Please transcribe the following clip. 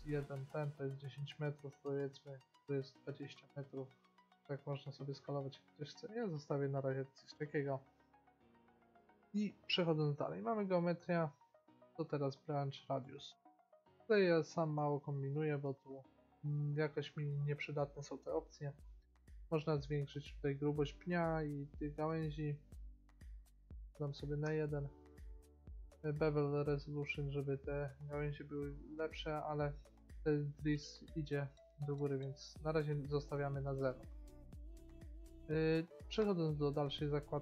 jeden ten to jest 10 metrów, powiedzmy, to jest 20 metrów. Tak można sobie skalować, jak ktoś chce. Ja zostawię na razie coś takiego. I przechodząc dalej, mamy geometria, to teraz branch radius. Tutaj ja sam mało kombinuję, bo tu jakoś mi nieprzydatne są te opcje. Można zwiększyć tutaj grubość pnia i tych gałęzi. Dam sobie na 1. Bevel resolution, żeby te gałęzie były lepsze, ale ten driz idzie do góry, więc na razie zostawiamy na 0. Przechodząc do dalszej zakładki.